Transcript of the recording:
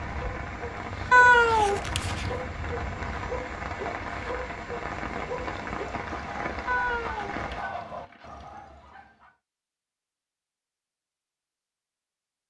(no speech)